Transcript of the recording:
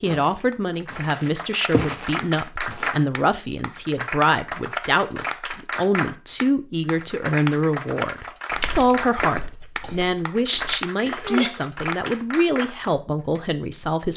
He had offered money to have Mr. Sherwood beaten up, and the ruffians he had bribed would doubtless be only too eager to earn the reward. With all her heart, Nan wished she might do something that would really help Uncle Henry solve his